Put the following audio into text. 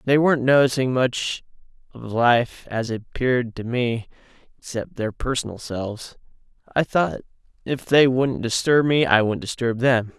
They weren't noticing much of life as it appeared to me, except their personal selves. I thought if they wouldn't disturb me, I wouldn't disturb them.